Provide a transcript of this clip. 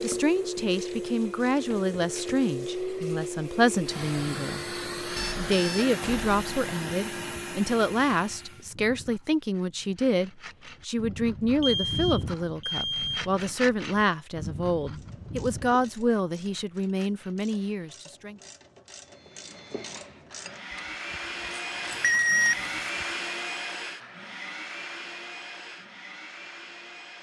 The strange taste became gradually less strange and less unpleasant to the young girl. Daily, a few drops were added, until at last, scarcely thinking what she did, she would drink nearly the fill of the little cup, while the servant laughed as of old. It was God's will that he should remain for many years to strengthen.